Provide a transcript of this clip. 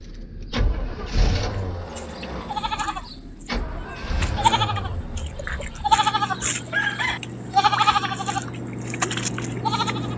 (no speech)